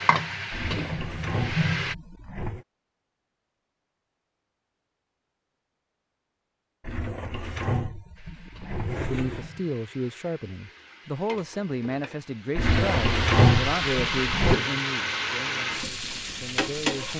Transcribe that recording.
Beneath the steel she was sharpening, the whole assembly manifested great surprise when Andre appeared quite in use.